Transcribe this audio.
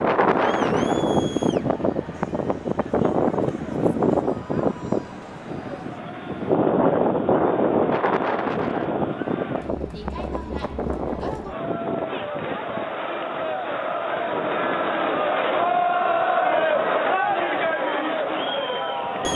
(no speech)